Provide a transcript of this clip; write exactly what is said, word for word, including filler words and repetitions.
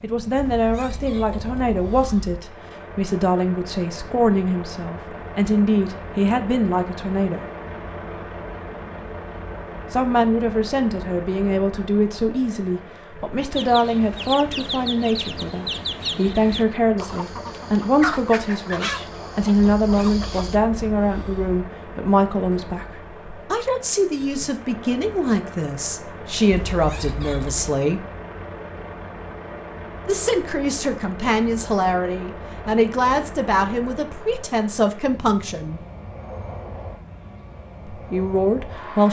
"It was then that I rushed in like a tornado, wasn't it?" Mister Darling would say, scorning himself, and indeed he had been like a tornado. Some men would have resented her being able to do it so easily, but Mister Darling had far too fine a nature for that. He thanked her carelessly, and once forgot his rage, and in another moment was dancing around the room with Michael on his back. "I don't see the use of beginning like this," she interrupted nervously. This increased her companion's hilarity, and he glanced about him with a pretense of compunction. He roared, while